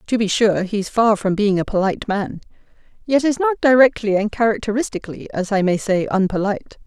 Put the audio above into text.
To be sure, he's far from being a polite man, yet is not directly and characteristically, as I may say, unpolite.